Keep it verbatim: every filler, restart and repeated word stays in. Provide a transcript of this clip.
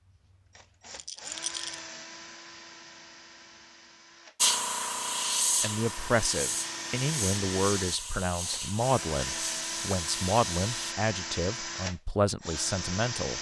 And the oppressive. In England, the word is pronounced maudlin, whence maudlin, adjective, unpleasantly sentimental.